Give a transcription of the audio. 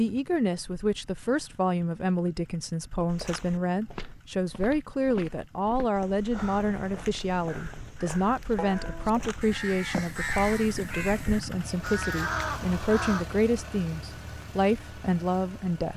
The eagerness with which the first volume of Emily Dickinson's poems has been read shows very clearly that all our alleged modern artificiality does not prevent a prompt appreciation of the qualities of directness and simplicity in approaching the greatest themes, life and love and death.